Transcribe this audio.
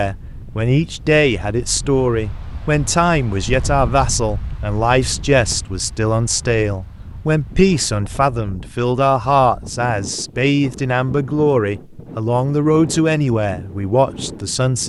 when each day had its story, when time was yet our vassal, and life's jest was still unstale, when peace unfathomed filled our hearts as, bathed in amber glory, along the road to anywhere we watched the sunset.